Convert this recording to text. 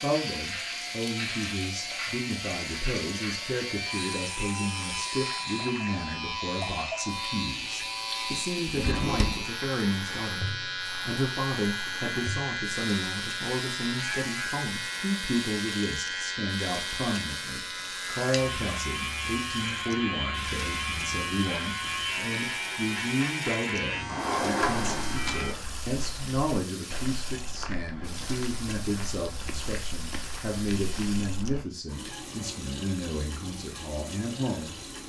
Faldo, owing to his dignified repose, is caricatured as posing in a stiff, rigid manner before a box of keys. It seemed that his wife was a ferryman's daughter, and her father had besought his son-in-law to follow the same steady calling. Two pupils of Liszt stand out prominently: Karl Kassig, 1841 to 1871, and Eugene Daudet, 1864. Hence, knowledge of acoustic and improved methods of construction have made it the magnificent instrument we know in concert hall and home